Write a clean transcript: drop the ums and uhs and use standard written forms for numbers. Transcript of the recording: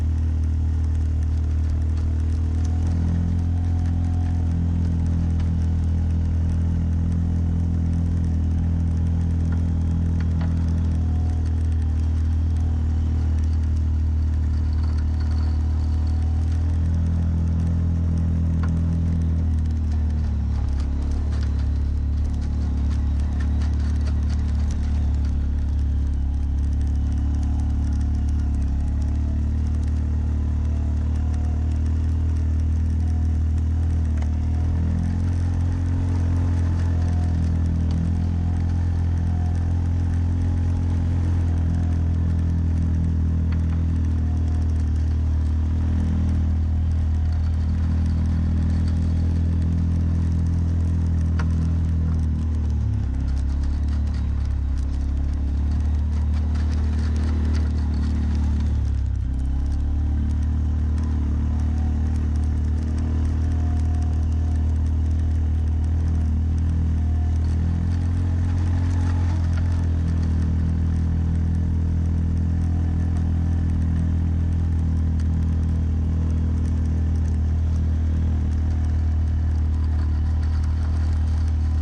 (no speech)